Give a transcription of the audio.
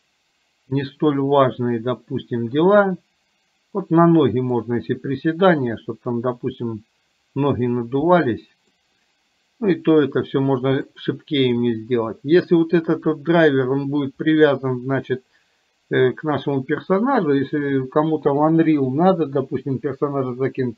не столь важные, допустим, дела. Вот на ноги можно, если приседания, чтобы там, допустим, ноги надувались. Ну и то это все можно шипкеями сделать. Если вот этот вот драйвер, он будет привязан, значит, к нашему персонажу. Если кому-то в Unreal надо, допустим, персонажа закинуть,